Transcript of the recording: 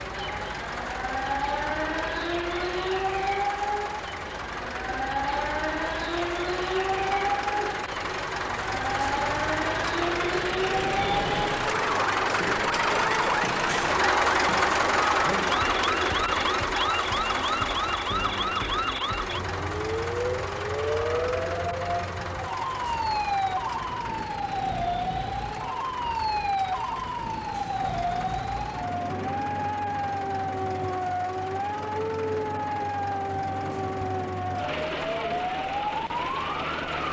(no speech)